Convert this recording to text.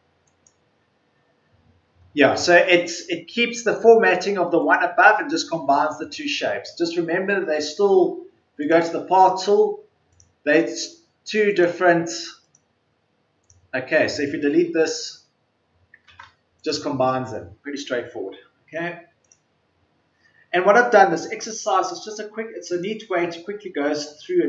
Yeah, so it keeps the formatting of the one above and just combines the two shapes. Just remember that they still, if we go to the part tool, they're two different. Okay, so if you delete this, just combines them. Pretty straightforward. Okay. And what I've done, this exercise is just it's a neat way to quickly go through